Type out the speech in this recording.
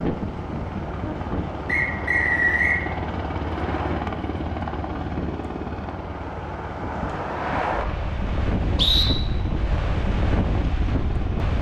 (no speech)